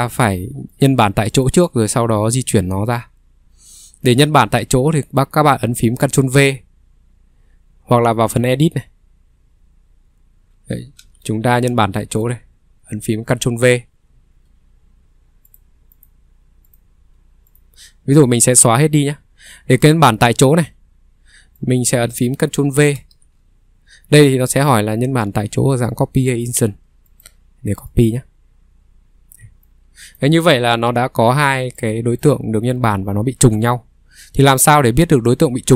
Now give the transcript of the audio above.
phải nhân bản tại chỗ trước rồi sau đó di chuyển nó ra. Để nhân bản tại chỗ thì các bạn ấn phím Ctrl V hoặc là vào phần Edit này. Đấy, chúng ta nhân bản tại chỗ đây, ấn phím Ctrl V. Ví dụ mình sẽ xóa hết đi nhé. Để cái nhân bản tại chỗ này, mình sẽ ấn phím Ctrl V. Đây thì nó sẽ hỏi là nhân bản tại chỗ ở dạng copy hay insert. Để copy nhé. Đấy, như vậy là nó đã có hai cái đối tượng được nhân bản và nó bị trùng nhau. Thì làm sao để biết được đối tượng bị trùng?